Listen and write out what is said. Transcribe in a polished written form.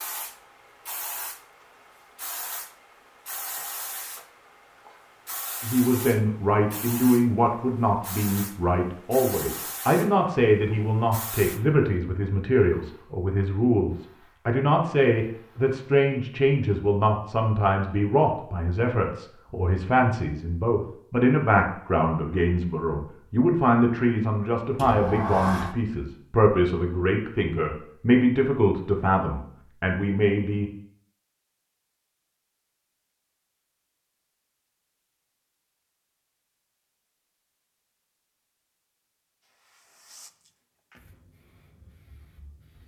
He was then right in doing what would not be right always. I do not say that he will not take liberties with his materials or with his rules. I do not say that strange changes will not sometimes be wrought by his efforts or his fancies in both. But in a background of Gainsborough, you would find the trees unjustifiably gone to pieces. Purpose of a great thinker may be difficult to fathom, and we may be